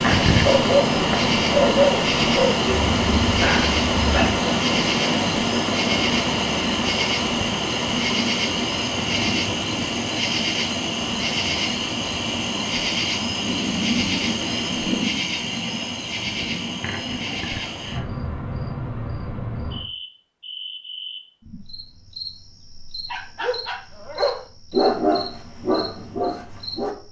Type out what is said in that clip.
(no speech)